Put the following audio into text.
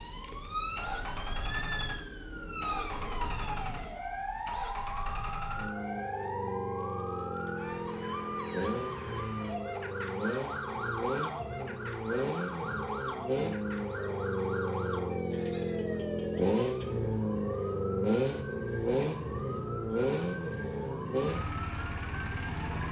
(no speech)